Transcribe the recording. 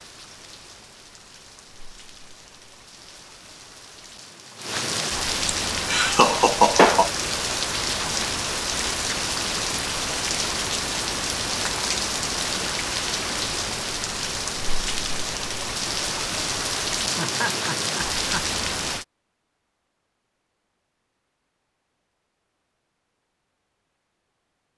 (no speech)